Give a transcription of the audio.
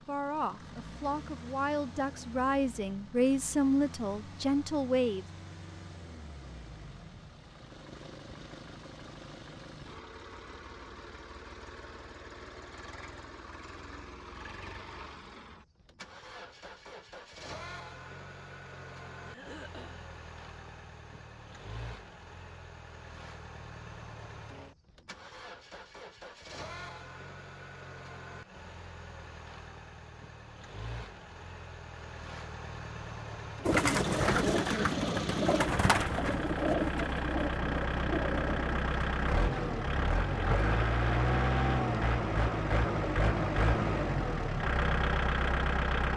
Far off, a flock of wild ducks rising raised some little, gentle wave.